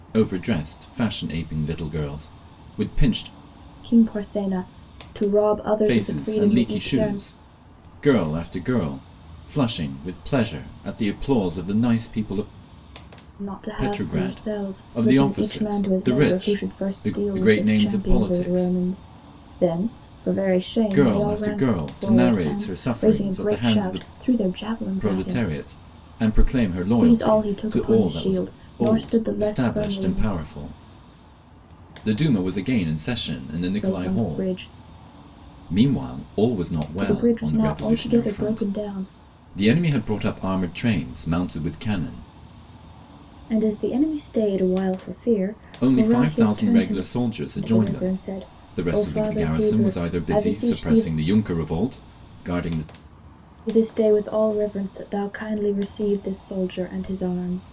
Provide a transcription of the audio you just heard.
Overdressed, fashion-aping little girls, with pinched King Porcena, to rob others faces of the freedom and leaky shoes. Girl after girl, flushing with pleasure at the applause of the nice people of not to have Petrograd, of the officers, the rich, the great names of politics. Then, for very shame, girl after girl, to narrate her sufferings at the hands of the proletariat, and proclaim her loyalty to all that was old, established, and powerful. The Duma was again in session in the Nikolai Hall. Meanwhile, all was not well on the revolutionary front. The enemy had brought up armored trains mounted with cannon. And as the enemy stayed a while for fear, only 5,000 regular soldiers had joined them. The rest of the garrison was either busy suppressing the Junker revolt, guarding the... It is stay with all reverence that thou kindly receive this soldier and his arms.